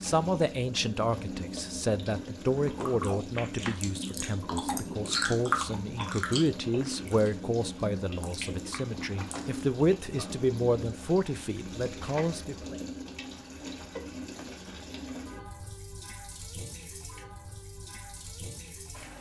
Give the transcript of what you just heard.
Some of the ancient architects said that the Doric order ought not to be used for temples because faults and incongruities were caused by the laws of its symmetry. If the width is to be more than 40 feet, let columns be placed.